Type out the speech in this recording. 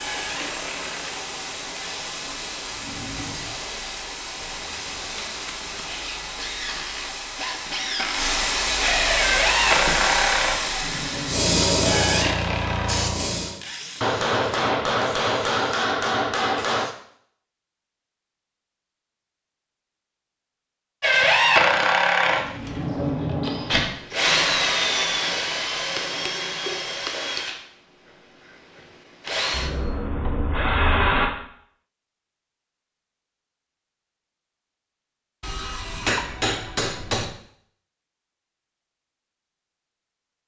(no speech)